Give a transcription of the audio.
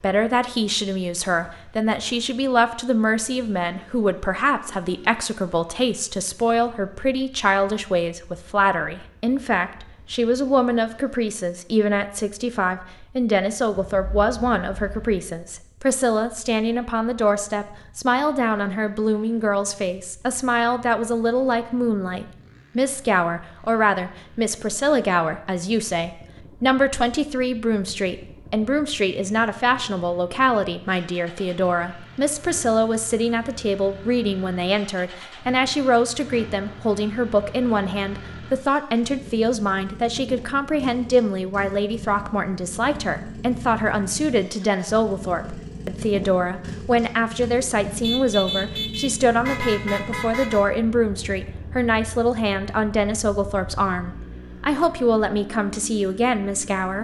Better that he should amuse her than that she should be left to the mercy of men who would perhaps have the execrable taste to spoil her pretty childish ways with flattery. In fact, she was a woman of caprices, even at 65, and Dennis Oglethorpe was one of her caprices. Priscilla, standing upon the doorstep, smiled down on her blooming girl's face, a smile that was a little like moonlight. Miss Gower, or rather, Miss Priscilla Gower, as you say, number 23 Broome Street. And Broome Street is not a fashionable locality, my dear Theodora. Miss Priscilla was sitting at the table reading when they entered, and as she rose to greet them, holding her book in one hand, the thought entered Theo's mind that she could comprehend dimly why Lady Throckmorton disliked her, and thought her unsuited to Dennis Oglethorpe. But Theodora, when after their sightseeing was over, she stood on the pavement before the door in Broome Street, her nice little hand on Dennis Oglethorpe's arm. "I hope you will let me come to see you again, Miss Gower,"